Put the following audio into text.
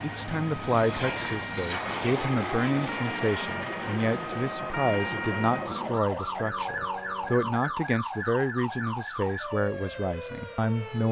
Each time the fly touched his face it gave him a burning sensation, and yet to his surprise it did not destroy the structure, though it knocked against the very region of his face where it was rising.